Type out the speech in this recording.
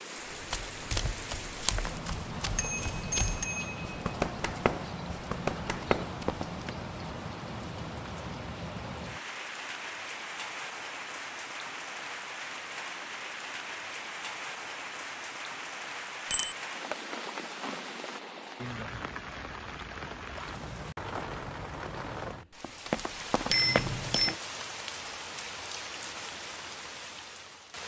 (no speech)